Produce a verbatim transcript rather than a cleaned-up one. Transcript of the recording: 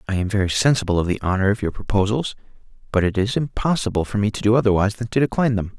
I am very sensible of the honor of your proposals, but it is impossible for me to do otherwise than to decline them.